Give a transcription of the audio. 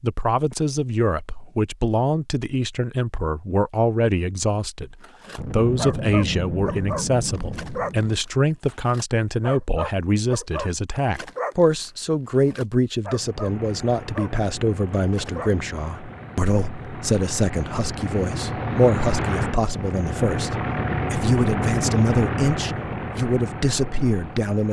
The provinces of Europe, which belonged to the Eastern Emperor, were already exhausted. Those of Asia were inaccessible, and the strength of Constantinople had resisted his attack. Of course, so great a breach of discipline was not to be passed over by Mr. Grimshaw. "Mortal," said a second husky voice, more husky if possible than the first, "if you had advanced another inch, you would have disappeared down in